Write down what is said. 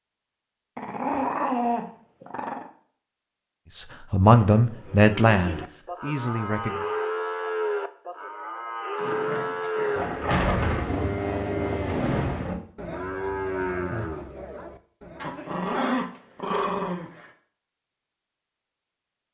Among them, Ned Land, easily recognized.